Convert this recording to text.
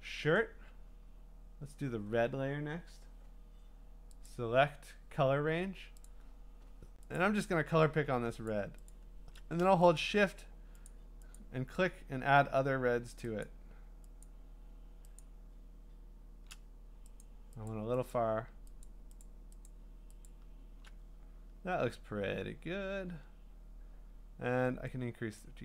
shirt. Let's do the red layer next. Select color range. And I'm just going to color pick on this red. And then I'll hold shift and click and add other reds to it. I went a little far. That looks pretty good. And I can increase the